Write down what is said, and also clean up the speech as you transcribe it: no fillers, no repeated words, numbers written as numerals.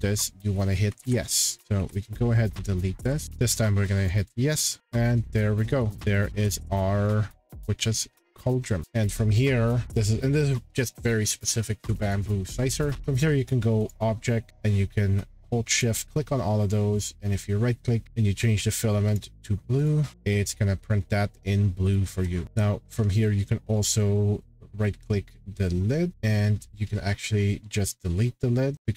this, you want to hit yes. So we can go ahead and delete this. This time we're going to hit yes, and there we go. There is our witch's cauldron. And from here, this is just very specific to Bamboo Slicer. From here you can go object, and you can hold shift, click on all of those, and if you right click and you change the filament to blue, it's gonna print that in blue for you. Now from here you can also right click the lid, and you can actually just delete the lid,